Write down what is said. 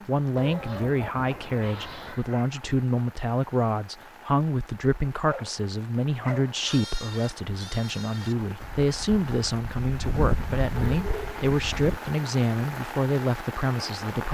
One lank and very high carriage with longitudinal metallic rods, hung with the dripping carcasses of many hundred sheep, arrested his attention unduly. They assumed this on coming to work, but at night they were stripped and examined before they left the premises of the department.